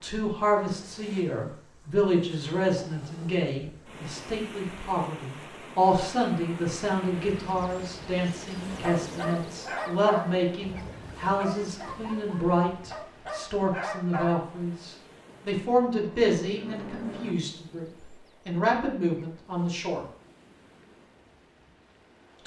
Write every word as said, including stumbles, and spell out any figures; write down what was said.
Two harvests a year, villages resonant and gay, a stately poverty. All Sunday the sound of guitars, dancing, castanets, love-making, houses clean and bright, storks in the belfries. They formed a busy and confused group in rapid movement on the shore.